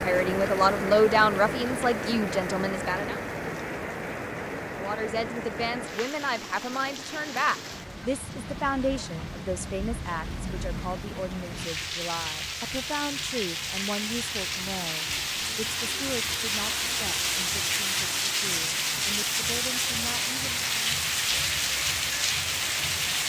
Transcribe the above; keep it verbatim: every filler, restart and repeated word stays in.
Pirating with a lot of low-down ruffians like you, gentlemen, is bad enough. Water's Edge with advanced women, I've half a mind to turn back. This is the foundation of those famous acts which are called the Ordinances of July. A profound truth, and one useful to know, which the Stuarts did not accept in sixteen sixty-two, and which the Bourbons did not even...